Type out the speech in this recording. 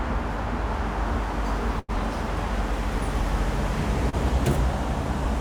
(no speech)